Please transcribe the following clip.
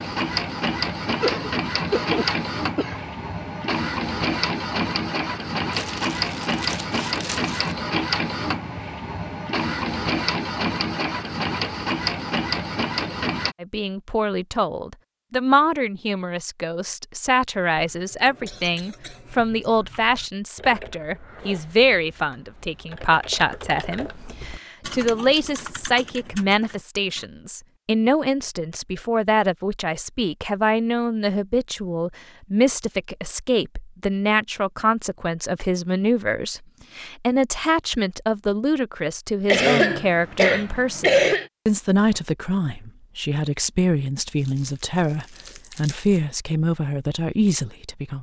Being poorly told. The modern humorous ghost satirizes everything from the old-fashioned specter, he's very fond of taking pot shots at him, to the latest psychic manifestations. In no instance before that of which I speak have I known the habitual mystific escape the natural consequence of his maneuvers, an attachment of the ludicrous to his own character and person. Since the night of the crime, she had experienced feelings of terror, and fears came over her that are easily to be